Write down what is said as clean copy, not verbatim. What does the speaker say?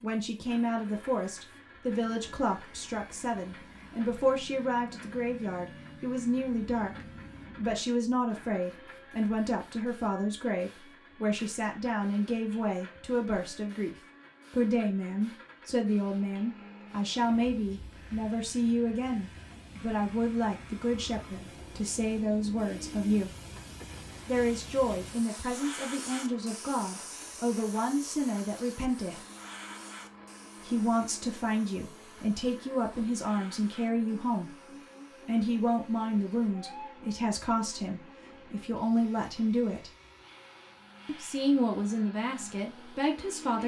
When she came out of the forest, the village clock struck 7, and before she arrived at the graveyard, it was nearly dark. But she was not afraid, and went up to her father's grave, where she sat down and gave way to a burst of grief. "Good day, ma'am," said the old man. "I shall maybe never see you again, but I would like the Good Shepherd to say those words of you. There is joy in the presence of the angels of God over one sinner that repenteth. He wants to find you and take you up in his arms and carry you home. And he won't mind the wound it has cost him, if you'll only let him do it." Seeing what was in the basket, begged his father